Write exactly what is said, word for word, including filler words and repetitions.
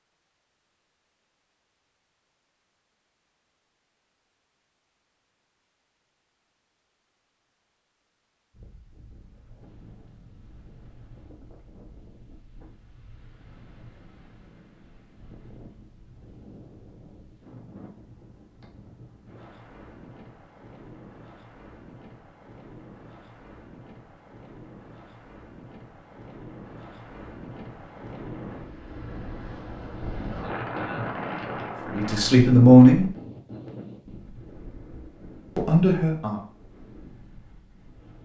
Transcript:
Ready to sleep in the morning? Under her arm.